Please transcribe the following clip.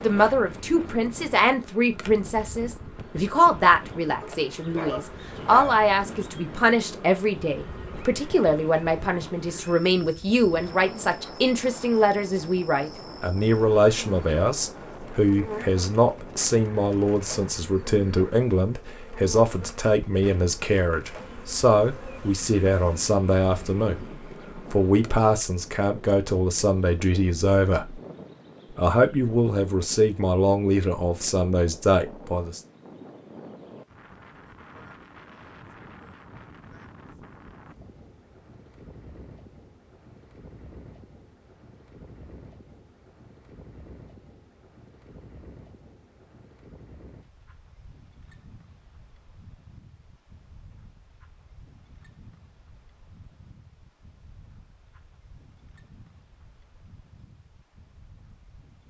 The mother of 2 princes and 3 princesses? If you call that relaxation, Louise, all I ask is to be punished every day, particularly when my punishment is to remain with you and write such interesting letters as we write. A near relation of ours, who has not seen my lord since his return to England, has offered to take me in his carriage, so we set out on Sunday afternoon, for we parsons can't go till the Sunday duty is over. I hope you will have received my long letter of Sunday's date by this.